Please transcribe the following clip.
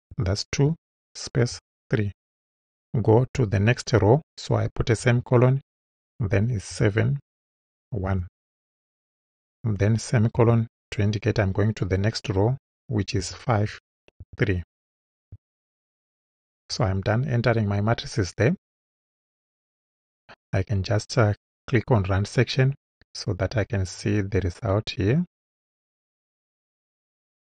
That's 2 space 3. Go to the next row, so I put a semicolon, then is 7 1. Then semicolon to indicate I'm going to the next row, which is 5 3. So I'm done entering my matrices there. I can just click on Run Section so that I can see the result here.